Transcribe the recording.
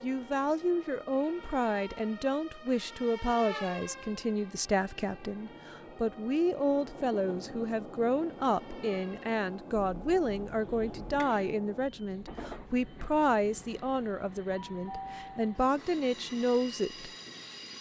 "You value your own pride and don't wish to apologize," continued the staff captain, "but we old fellows who have grown up in and, God willing, are going to die in the regiment, we prize the honor of the regiment, and Bogdánich knows it.